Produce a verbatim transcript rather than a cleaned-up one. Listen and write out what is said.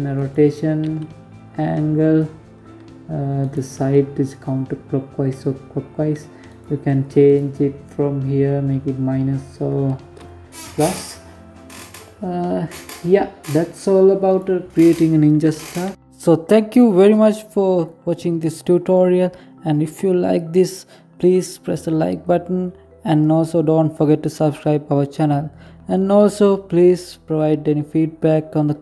rotation angle, uh, the side is counterclockwise, so clockwise. You can change it from here, make it minus or plus. Uh, yeah, that's all about uh, creating a Ninja Star. So thank you very much for watching this tutorial, and if you like this, please press the like button, and also don't forget to subscribe our channel, and also please provide any feedback on the